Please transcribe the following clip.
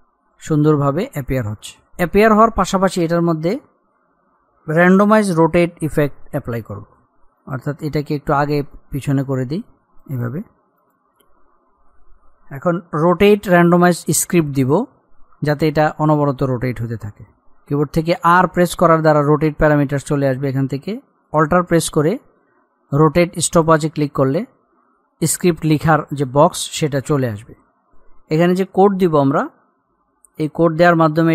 সুন্দরভাবে অ্যাপিয়ার হচ্ছে। অ্যাপিয়ার হওয়ার পাশাপাশি এটার মধ্যে র্যান্ডমাইজ রোটেট ইফেক্ট অ্যাপ্লাই করব, অর্থাৎ এটাকে একটু আগে পিছনে করে দিই এভাবে। এখন রোটেট র্যান্ডমাইজ স্ক্রিপ্ট দিব যাতে এটা অনবরত রোটেট হতে থাকে। কিবোর্ড থেকে আর প্রেস করার দ্বারা রোটেট প্যারামিটার চলে আসবে। এখান থেকে অল্টার প্রেস করে রোটেট স্টপওয়াচে ক্লিক করলে স্ক্রিপ্ট লেখার যে বক্স সেটা চলে আসবে। এখানে যে কোড দিব আমরা, এই কোড দেওয়ার মাধ্যমে